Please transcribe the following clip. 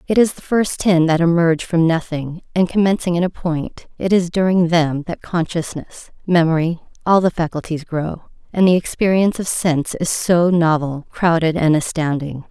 It is the first 10 that emerge from nothing and commencing in a point. It is during them that consciousness, memory, all the faculties grow, and the experience of sense is so novel, crowded, and astounding.